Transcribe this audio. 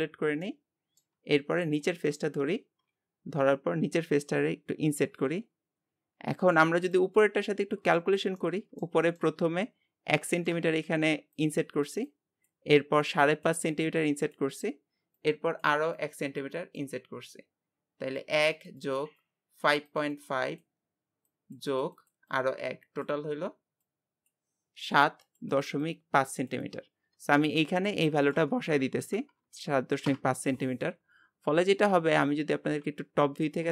Select করে নিই, এরপরে নিচের ফেসটা ধরি, ধরার পর নিচের ফেসটারে একটু ইনসেট করি। এখন আমরা যদি উপরেরটার সাথে একটু ক্যালকুলেশন করি, উপরে প্রথমে 1 সেন্টিমিটার এখানে ইনসেট করছি, এরপর 5.5 সেন্টিমিটার ইনসেট করছি, এরপর আরও 1 সেন্টিমিটার ইনসেট করছি। তাহলে 1 যোগ 5.5 যোগ আরও 1, টোটাল হইল 7.5 সেন্টিমিটার। সো আমি এইখানে এই ভ্যালুটা বসাই দিতেছি 7.5 সেন্টিমিটার। ফলে যেটা হবে, আমি যদি আপনাদেরকে একটু টপ ভিউ থেকে